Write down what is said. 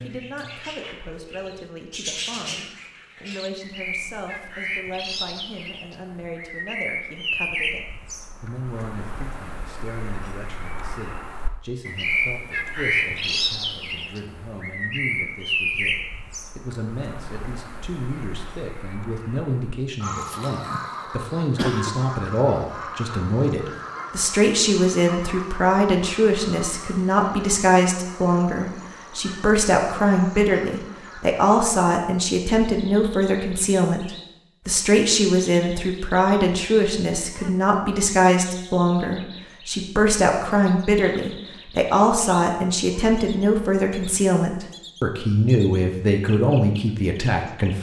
He did not covet the post relatively to the farm. In relation to herself, as beloved by him and unmarried to another, he had coveted it. The men were on their feet now, staring in the direction of the city. Jason had felt the twist as the attack had been driven home and knew that this was it. It was immense, at least 2 meters thick, and with no indication of its length. The flames didn't stop it at all, just annoyed it. The strait she was in through pride and shrewishness could not be disguised longer. She burst out crying bitterly. They all saw it, and she attempted no further concealment. The strait she was in through pride and shrewishness could not be disguised longer. She burst out crying bitterly. They all saw it, and she attempted no further concealment. He knew if they could only keep the attack confined